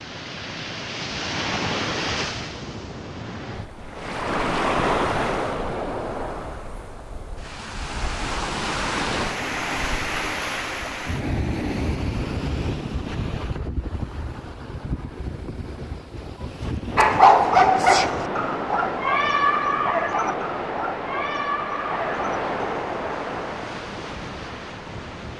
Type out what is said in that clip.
(no speech)